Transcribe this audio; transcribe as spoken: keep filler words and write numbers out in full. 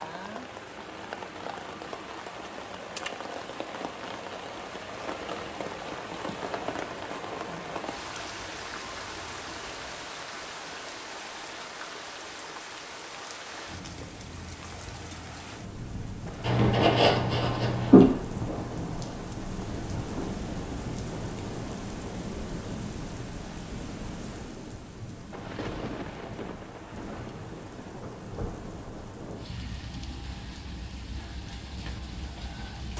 (no speech)